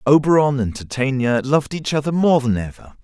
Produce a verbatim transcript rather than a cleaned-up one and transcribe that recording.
Oberon and Titania loved each other more than ever.